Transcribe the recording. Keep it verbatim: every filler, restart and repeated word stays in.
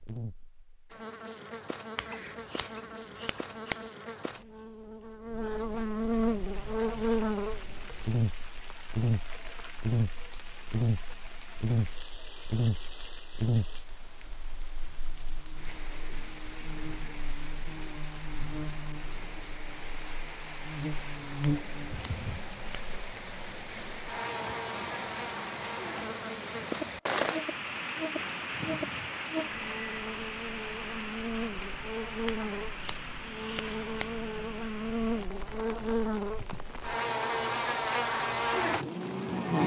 (no speech)